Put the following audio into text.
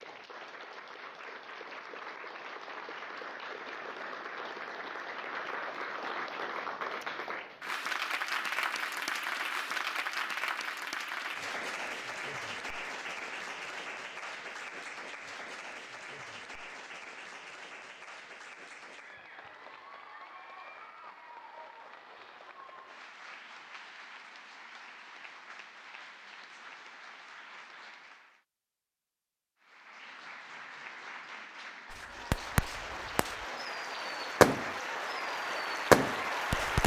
(no speech)